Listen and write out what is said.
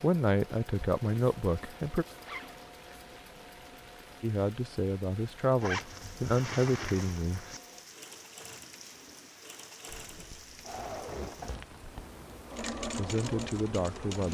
One night, I took out my notebook and he had to say about his travels, and unhesitatingly. Presented to the doctor by